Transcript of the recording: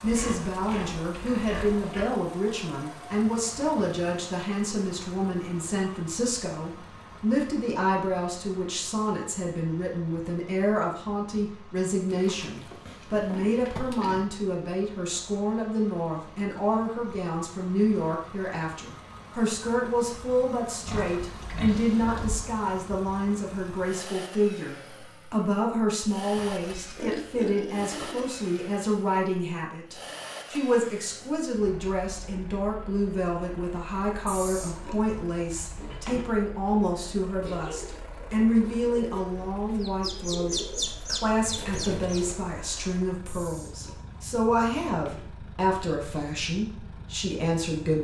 Mrs. Ballinger, who had been the belle of Richmond and was still adjudged the handsomest woman in San Francisco, lifted the eyebrows to which sonnets had been written with an air of haughty resignation, but made up her mind to abate her scorn of the North and order her gowns from New York hereafter. Her skirt was full but straight and did not disguise the lines of her graceful figure. Above her small waist, it fitted as closely as a riding habit. She was exquisitely dressed in dark blue velvet with a high collar of point lace tapering almost to her bust and revealing a long white throat clasped at the base by a string of pearls. "So I have, after a fashion," she answered good